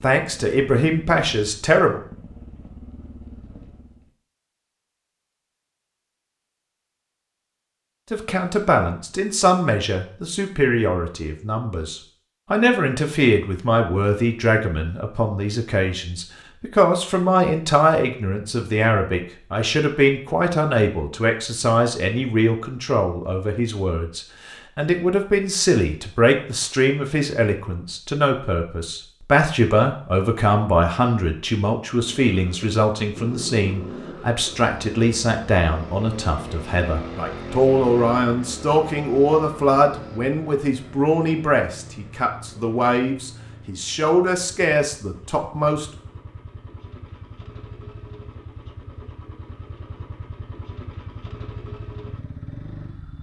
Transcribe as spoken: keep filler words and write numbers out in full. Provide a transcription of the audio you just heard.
thanks to Ibrahim Pasha's terrible have counterbalanced in some measure the superiority of numbers. I never interfered with my worthy dragoman upon these occasions, because from my entire ignorance of the Arabic I should have been quite unable to exercise any real control over his words, and it would have been silly to break the stream of his eloquence to no purpose. Bathsheba, overcome by a hundred tumultuous feelings resulting from the scene, abstractedly sat down on a tuft of heather. Like tall Orion stalking o'er the flood, when with his brawny breast he cuts the waves, his shoulder scarce the topmost